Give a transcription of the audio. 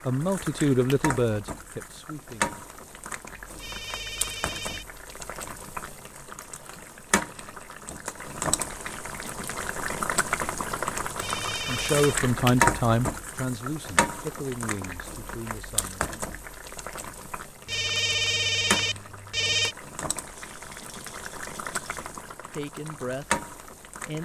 A multitude of little birds kept sweeping. And show from time to time translucent, flickering wings between the sun and the moon. Take in breath.